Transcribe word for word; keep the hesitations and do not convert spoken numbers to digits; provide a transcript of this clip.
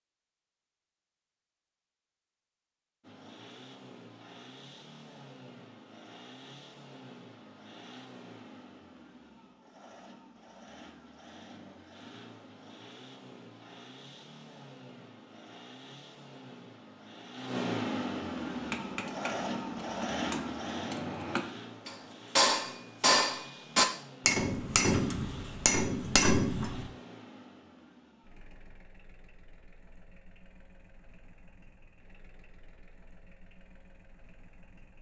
(no speech)